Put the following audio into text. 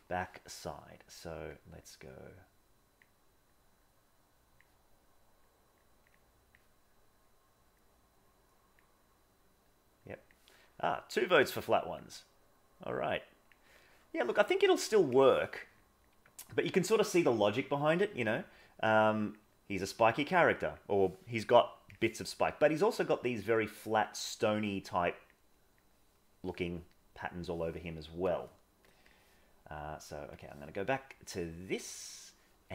back side. So let's go. Yep. 2 votes for flat ones. All right. Yeah, look, I think it'll still work, but you can sort of see the logic behind it, you know. He's a spiky character, or he's got bits of spike, but he's also got these very flat, stony type looking patterns all over him as well. So, okay, I'm going to go back to this.